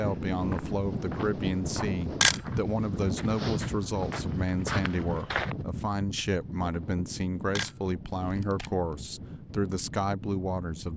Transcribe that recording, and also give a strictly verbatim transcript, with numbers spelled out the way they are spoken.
beyond the flow of the Caribbean Sea that one of those noblest results of man's handiwork, a fine ship, might have been seen gracefully plowing her course through the sky-blue waters of